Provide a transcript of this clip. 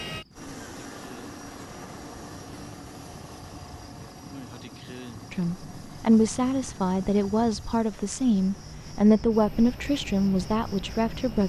And was satisfied that it was part of the same, and that the weapon of Tristram was that which reft her brother